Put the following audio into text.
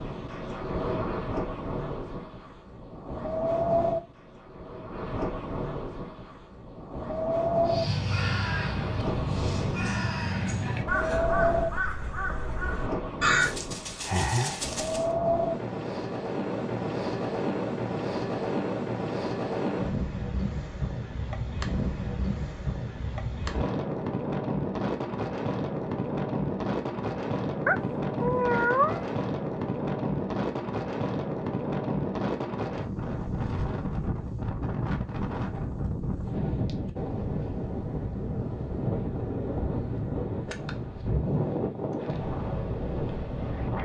(no speech)